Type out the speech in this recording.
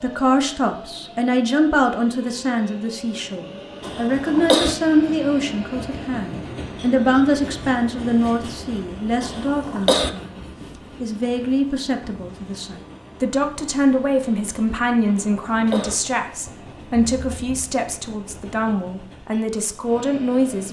The car stops, and I jump out onto the sands of the seashore. I recognize the sound of the ocean close at hand, and the boundless expanse of the North Sea, less dark than the sky, is vaguely perceptible to the sight. The doctor turned away from his companions in crime and distress, and took a few steps towards the gunwale, and the discordant noises